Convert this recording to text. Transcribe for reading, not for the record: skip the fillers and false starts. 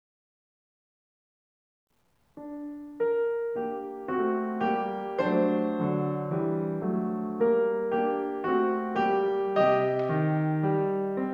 (no speech)